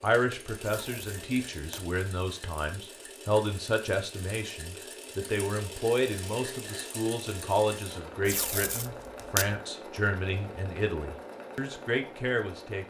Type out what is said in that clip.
Irish professors and teachers were in those times held in such estimation that they were employed in most of the schools and colleges of Great Britain, France, Germany, and Italy. Great care was taken